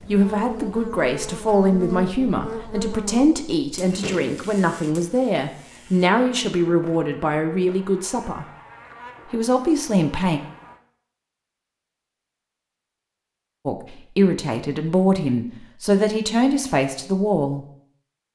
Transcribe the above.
You have had the good grace to fall in with my humour, and to pretend to eat and to drink when nothing was there. Now you shall be rewarded by a really good supper." He was obviously in pain, irritated and bored him, so that he turned his face to the wall.